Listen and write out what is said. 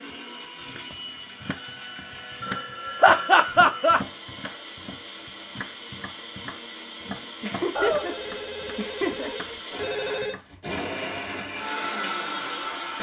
(no speech)